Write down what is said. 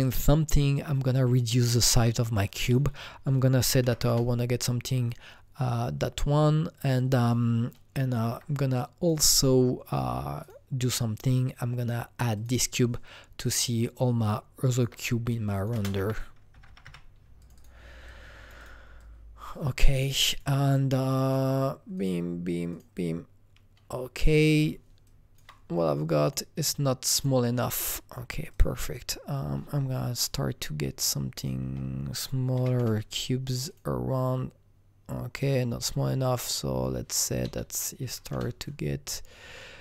In something, I'm gonna reduce the size of my cube. I'm gonna say that I want to get something that one, and I'm gonna also do something. I'm gonna add this cube to see all my other cube in my render. Okay, and beam. Okay, what I've got is not small enough. Okay, perfect. I'm gonna start to get something smaller cubes around. Okay, not small enough, so let's say that you start to get